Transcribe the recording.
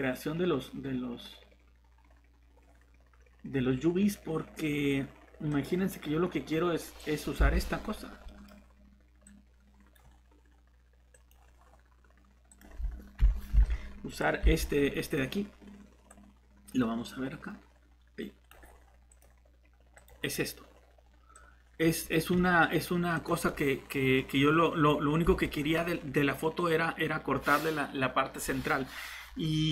creación de los UVs, porque imagínense que yo lo que quiero es usar esta cosa. Usar este de aquí. Lo vamos a ver acá. Es esto. Es una cosa que yo lo único que quería de la foto era cortarle la parte central. Y